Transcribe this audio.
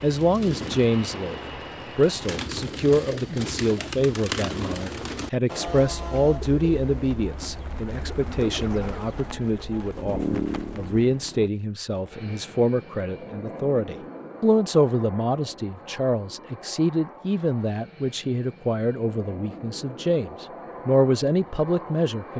As long as James lived, Bristol, secure of the concealed favour of that monarch, had expressed all duty and obedience, in expectation that an opportunity would offer of reinstating himself in his former credit and authority. His influence over the modesty of Charles exceeded even that which he had acquired over the weakness of James, nor was any public measure